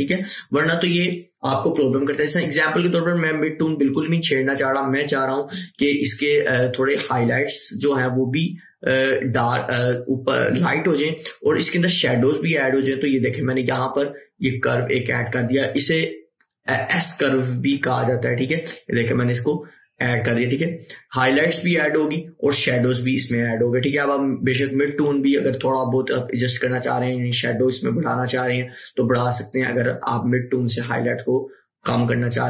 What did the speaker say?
ठीक है, वरना तो ये आपको प्रॉब्लम करता है। जैसे एग्जाम्पल के तौर पर मैं मिड टोन बिल्कुल भी छेड़ना चाह रहा, मैं चाह रहा हूं कि इसके थोड़े हाईलाइट्स जो है वो भी डार्क ऊपर लाइट हो जाए और इसके अंदर शेडोज भी ऐड हो जाए। तो ये देखें मैंने यहाँ पर ये कर्व एक ऐड कर दिया, इसे एस कर्व भी कहा जाता है, ठीक है। ये देखें मैंने इसको ऐड कर दिया, ठीक है। हाईलाइट्स भी ऐड होगी और शेडोज भी इसमें ऐड हो गए, ठीक है। अब आप बेशक मिड टोन भी अगर थोड़ा बहुत आप एडजस्ट करना चाह रहे हैं, शेडो इसमें बढ़ाना चाह रहे हैं तो बढ़ा सकते हैं, अगर आप मिड टोन से हाईलाइट को कम करना चाह रहे हैं।